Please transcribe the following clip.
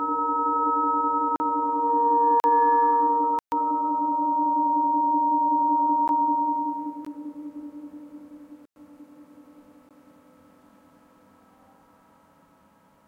(no speech)